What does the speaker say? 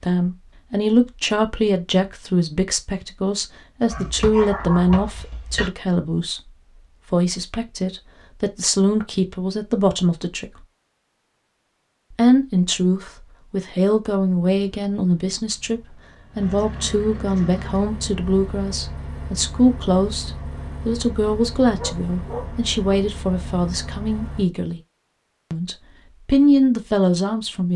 Damn. And he looked sharply at Jack through his big spectacles as the two led the man off to the calaboose, for he suspected that the saloon keeper was at the bottom of the trick. And, in truth, with Hale going away again on a business trip, and Bob too gone back home to the Bluegrass, and school closed, the little girl was glad to go, and she waited for her father's coming eagerly. Pinioned the fellow's arms from